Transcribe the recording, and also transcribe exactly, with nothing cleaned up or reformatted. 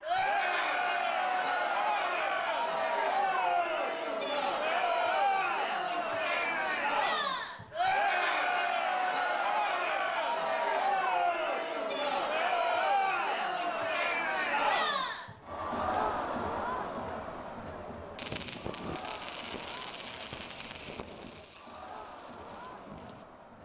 (no speech)